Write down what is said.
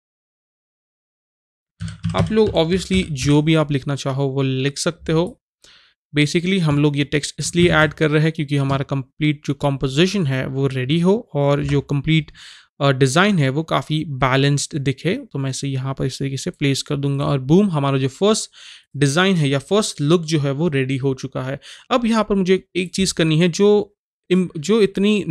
आप लोग ऑब्वियसली जो भी आप लिखना चाहो वो लिख सकते हो। बेसिकली हम लोग ये टेक्स्ट इसलिए ऐड कर रहे हैं क्योंकि हमारा कंप्लीट जो कॉम्पोजिशन है वो रेडी हो और जो कंप्लीट डिज़ाइन है वो काफ़ी बैलेंस्ड दिखे। तो मैं इसे यहाँ पर इस तरीके से प्लेस कर दूंगा और बूम, हमारा जो फर्स्ट डिज़ाइन है या फर्स्ट लुक जो है वो रेडी हो चुका है। अब यहाँ पर मुझे एक चीज़ करनी है जो इतनी